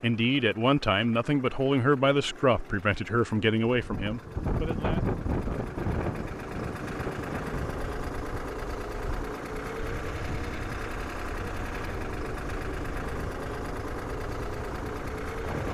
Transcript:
Indeed, at one time, nothing but holding her by the scruff prevented her from getting away from him. But at last...